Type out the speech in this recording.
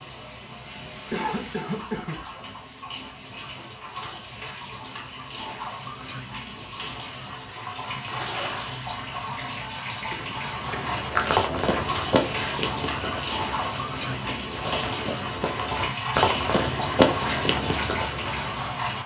(no speech)